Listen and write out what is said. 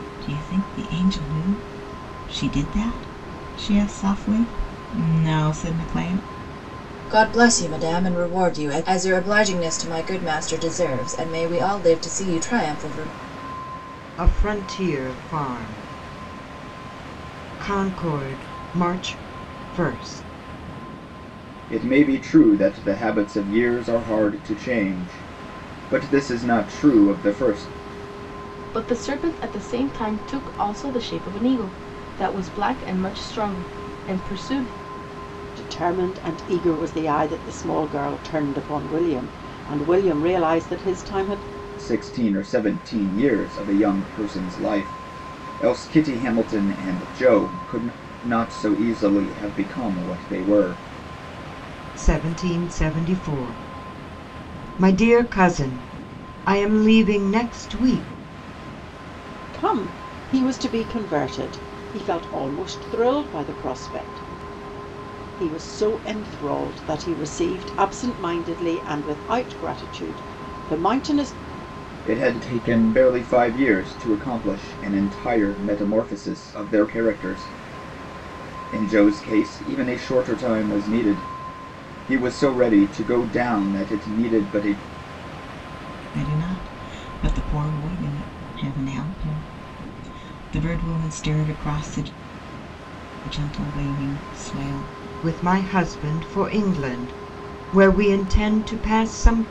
Do you think the angel knew she did that? She asked softly. No, said McLean. God bless you, madame, and reward you, as your obligingness to my good master deserves, and may we all live to see you triumph over a frontier farm. Concord, March 1st. It may be true that the habits of years are hard to change, but this is not true of the first. But the serpent at the same time took also the shape of an eagle, that was black and much stronger, and pursued. Determined and eager was the eye that the small girl turned upon William, and William realized that his time had 16 or 17 years of a young person's life, else Kitty Hamilton and Joe could not so easily have become what they were. 1774. My dear cousin, I am leaving next week. Come, he was to be converted. He felt almost thrilled by the prospect. He was so enthralled that he received absent-mindedly and without gratitude the mountainous. It had taken barely 5 years to accomplish an entire metamorphosis of their characters. In Joe's case, even a shorter time was needed. He was so ready to go down that it needed but a... I do not, but the poor boy did heaven help him. The bird woman stared across the gentle waving swale. With my husband for England, where we intend to pass some